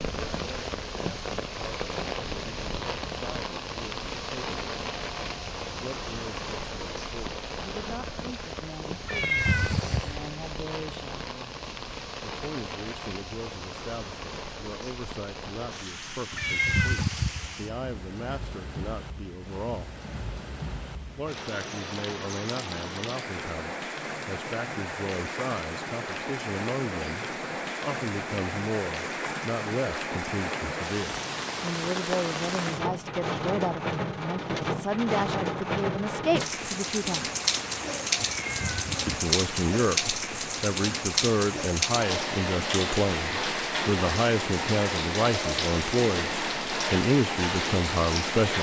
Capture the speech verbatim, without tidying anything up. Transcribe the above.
He did not think that the man was prudent. The man had very sharp ears. The point is reached in the Joseph establishment, where oversight cannot be perfectly complete. The eye of the master cannot be over all. Large factories may or may not have monopoly power. As factories grow in size, competition among them often becomes more, not less, complete and severe. When the little boy was rubbing his eyes to get the dirt out of them, the monkey made a sudden dash out of the cave and escaped to the treetop. In Western Europe have reached the third and highest industrial plane, where the highest mechanical devices are employed and industry becomes highly specialized.